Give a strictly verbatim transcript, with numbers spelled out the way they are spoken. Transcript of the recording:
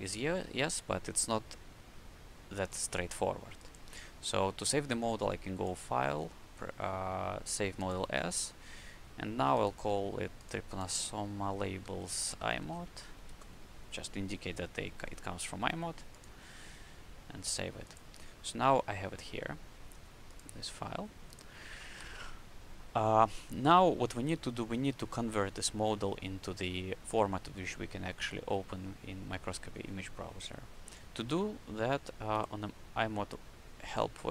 is yes, but it's not that straightforward. So to save the model, I can go File, uh, Save Model As, and now I'll call it Trypanosoma Labels imod, just to indicate that they it comes from imod, and save it. So now I have it here, this file. Uh, now what we need to do, we need to convert this model into the format which we can actually open in Microscopy image browser. To do that, uh, on the imod help